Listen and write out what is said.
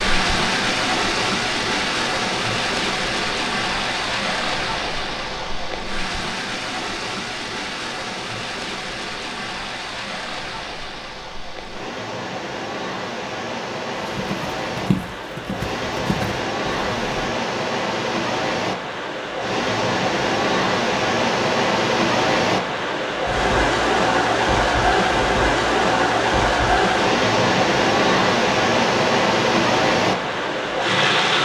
(no speech)